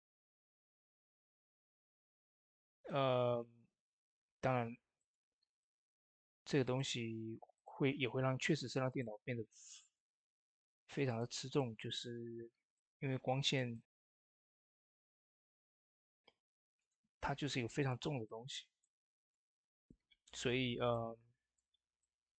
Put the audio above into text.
呃，当然这个东西也会确实是让电脑变得非常的吃重，就是因为光线它就是一个非常重的东西，所以